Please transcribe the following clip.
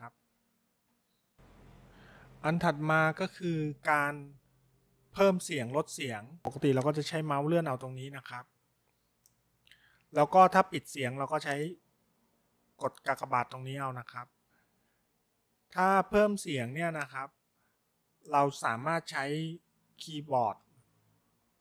ครับอันถัดมาก็คือการเพิ่มเสียงลดเสียงปกติเราก็จะใช้เมาส์เลื่อนเอาตรงนี้นะครับแล้วก็ถ้าปิดเสียงเราก็ใช้กดกากบาทตรงนี้เอานะครับถ้าเพิ่มเสียงเนี่ยนะครับเราสามารถใช้คีย์บอร์ด